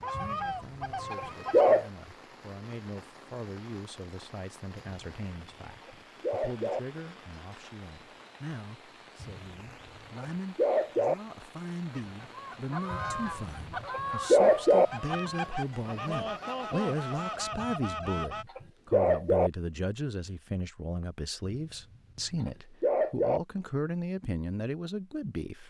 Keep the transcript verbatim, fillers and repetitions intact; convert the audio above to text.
For I made no further use of the sights than to ascertain this fact. I pulled the trigger, and off she went. Now, said he, Lyman, draw a fine bead, but not too fine. The slipstick bears up her ball well. Where's Loch Spivey's bullet? Called out Billy to the judges as he finished rolling up his sleeves. Seen it, who all concurred in the opinion that it was a good beef.